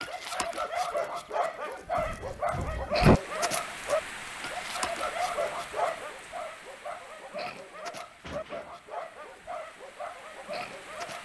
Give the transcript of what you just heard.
(no speech)